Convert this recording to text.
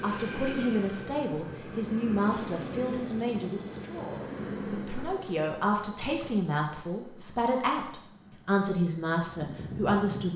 After putting him in a stable, his new master filled his manger with straw. Pinocchio, after tasting a mouthful, spat it out, answered his master, who understood